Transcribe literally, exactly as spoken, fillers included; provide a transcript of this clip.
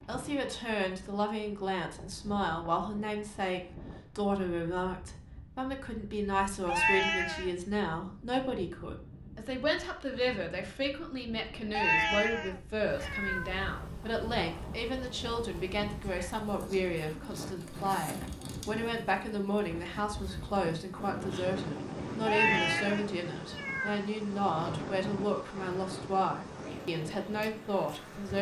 Elsie returned the loving glance and smile while her namesake daughter remarked, "Mama couldn't be nicer or sweeter than she is now. Nobody could." As they went up the river, they frequently met canoes loaded with furs coming down. But at length, even the children began to grow somewhat weary of constant play. When we went back in the morning, the house was closed and quite deserted. Not even a servant in it. And I knew not where to look for my lost wife. Indians had no thought of